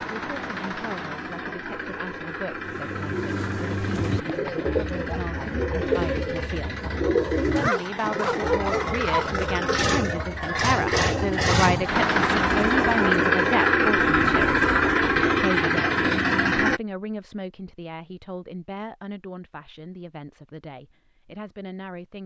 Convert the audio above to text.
Reporters can tell her, like a detective out of a book, said Suddenly, Balbus was more reared and began to tremble as if in terror, so that the rider kept his seat only by means of a deft horsemanship. And puffing a ring of smoke into the air, he told in bare, unadorned fashion the events of the day. "It has been a narrow thing